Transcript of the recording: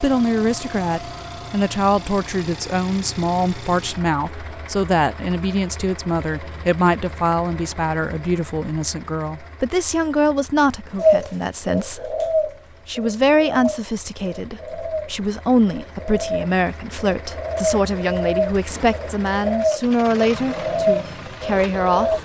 but on the aristocrat, and the child tortured its own small parched mouth, so that, in obedience to its mother, it might defile and bespatter a beautiful innocent girl. But this young girl was not a coquette in that sense. She was very unsophisticated. She was only a pretty American flirt, the sort of young lady who expects a man, sooner or later, to carry her off.